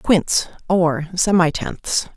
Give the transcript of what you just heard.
quints, or semi-tenths.